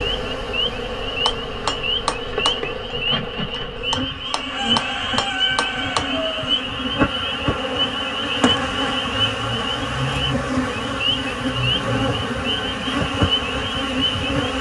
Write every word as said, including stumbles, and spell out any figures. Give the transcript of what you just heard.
(no speech)